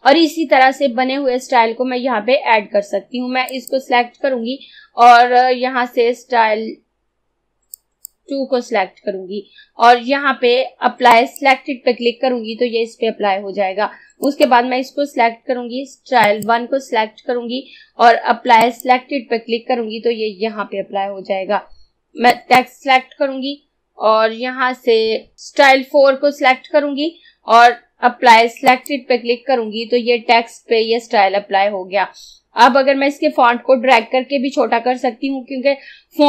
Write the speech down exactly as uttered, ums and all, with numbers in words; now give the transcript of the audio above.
और इसी तरह से बने हुए स्टाइल को मैं यहाँ पे ऐड कर सकती हूँ। मैं इसको सिलेक्ट करूंगी और यहाँ से स्टाइल टू को सिलेक्ट करूंगी और यहाँ पे अप्लाई सिलेक्टेड पे क्लिक करूंगी तो ये इस पे अप्लाई हो जाएगा। उसके बाद मैं इसको सिलेक्ट करूंगी, स्टाइल वन को सिलेक्ट करूंगी और अप्लाई सिलेक्टेड पे क्लिक करूंगी तो ये यहाँ पे अप्लाई हो जाएगा। मैं टेक्स्ट सिलेक्ट करूंगी और यहाँ से स्टाइल फोर को सिलेक्ट करूंगी और अप्लाई सिलेक्टेड पे क्लिक करूंगी तो ये टेक्स्ट पे ये स्टाइल अप्लाई हो गया। अब अगर मैं इसके फॉन्ट को ड्रैग करके भी छोटा कर सकती हूँ, क्योंकि